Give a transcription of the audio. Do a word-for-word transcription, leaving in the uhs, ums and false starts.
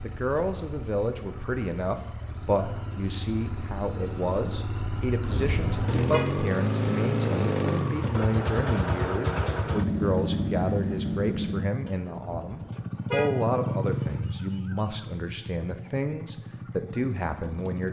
The girls of the village were pretty enough, but you see how it was. He'd a position to keep up appearance to maintain, wouldn't be familiar during the year with the girls who gathered his grapes for him in the autumn. A whole lot of other things. You must understand the things that do happen when you're